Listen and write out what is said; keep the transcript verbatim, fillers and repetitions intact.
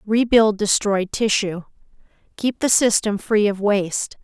Rebuild destroyed tissue. Keep the system free of waste.